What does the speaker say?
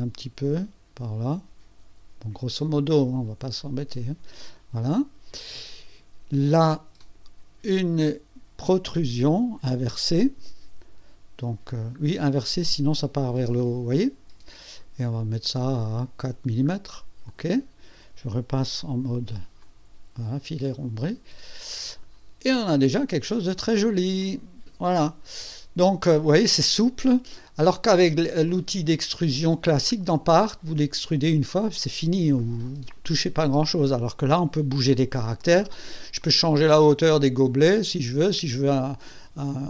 un petit peu par là. Donc grosso modo, on va pas s'embêter. Hein. Voilà. Là, une protrusion inversée. Donc oui, inversée, sinon ça part vers le haut, vous voyez. Et on va mettre ça à 4 mm. Ok. Je repasse en mode voilà, filaire ombré. Et on a déjà quelque chose de très joli. Voilà. Donc, vous voyez, c'est souple. Alors qu'avec l'outil d'extrusion classique d'Empart, vous l'extrudez une fois, c'est fini. Vous ne touchez pas grand-chose. Alors que là, on peut bouger les caractères. Je peux changer la hauteur des gobelets si je veux. Si je veux